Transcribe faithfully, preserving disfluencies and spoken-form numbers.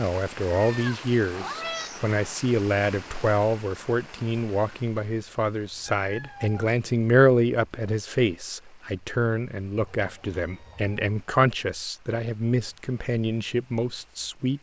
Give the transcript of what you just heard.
Now, after all these years, when I see a lad of twelve or fourteen walking by his father's side, and glancing merrily up at his face, I turn and look after them, and am conscious that I have missed companionship most sweet